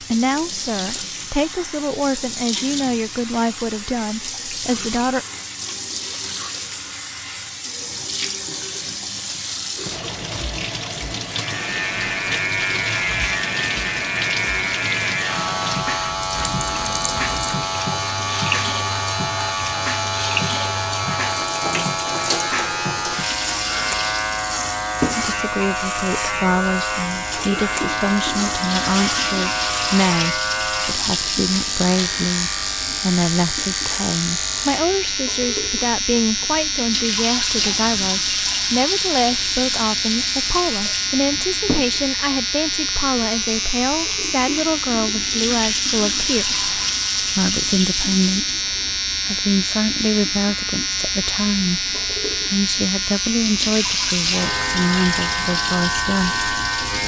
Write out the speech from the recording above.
And now, sir, take this little orphan as you know your good wife would have done, as the daughter... Disagreeable thoughts flowers from Edith's astonishment and her answer, "Nay, it hath been bravely," and their letters came. My older sisters, without being quite so enthusiastic as I was, nevertheless spoke often of Paula. In anticipation, I had fancied Paula as a pale, sad little girl with blue eyes full of tears. Margaret's independence had been silently rebelled against at the time, and she had doubly enjoyed the free walks and rambles of her forest life.